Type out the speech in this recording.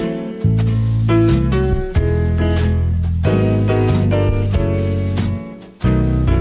(no speech)